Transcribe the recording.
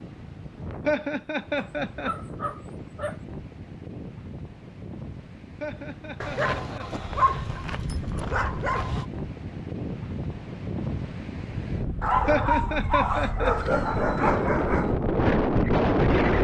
(no speech)